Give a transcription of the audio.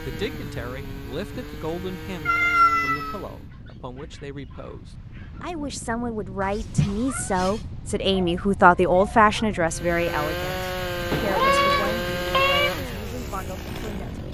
The dignitary lifted the golden handcuffs from the pillow upon which they reposed. I wish someone would write to me so, said Amy, who thought the old-fashioned address very elegant.